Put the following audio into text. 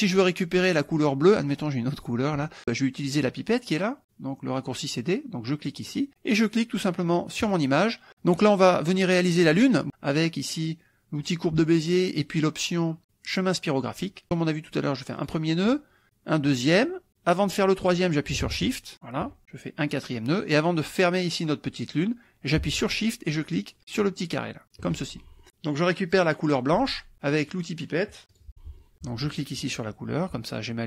Si je veux récupérer la couleur bleue, admettons j'ai une autre couleur là, je vais utiliser la pipette qui est là, donc le raccourci CD, donc je clique ici, et je clique tout simplement sur mon image. Donc là on va venir réaliser la lune, avec ici l'outil courbe de Bézier, et puis l'option chemin spirographique. Comme on a vu tout à l'heure, je fais un premier nœud, un deuxième, avant de faire le troisième, j'appuie sur Shift, voilà, je fais un quatrième nœud, et avant de fermer ici notre petite lune, j'appuie sur Shift et je clique sur le petit carré là, comme ceci. Donc je récupère la couleur blanche, avec l'outil pipette. Donc je clique ici sur la couleur, comme ça j'ai ma